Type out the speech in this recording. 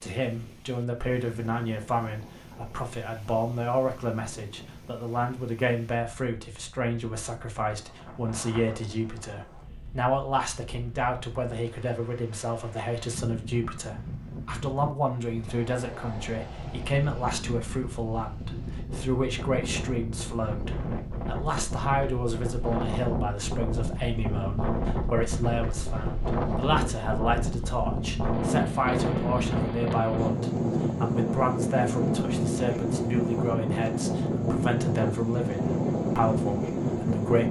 to him during the period of the 9-year famine, a prophet had borne the oracular message that the land would again bear fruit if a stranger was sacrificed once a year to Jupiter. Now at last the king doubted whether he could ever rid himself of the hated son of Jupiter. After long wandering through desert country, he came at last to a fruitful land, through which great streams flowed. At last the highway was visible on a hill by the springs of Amymone, where its lair was found. The latter had lighted a torch, set fire to a portion of the nearby wood, and with brands therefrom touched the serpents' newly growing heads and prevented them from living. Powerful, and the great